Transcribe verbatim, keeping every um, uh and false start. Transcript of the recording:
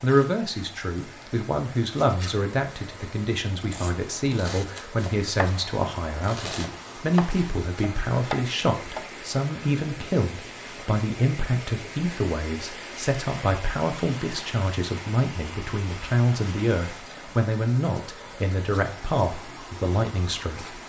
The reverse is true with one whose lungs are adapted to the conditions we find at sea level when he ascends to a higher altitude. Many people have been powerfully shocked, some even killed, by the impact of ether waves set up by powerful discharges of lightning between the clouds and the earth when they were not in the direct path of the lightning stroke.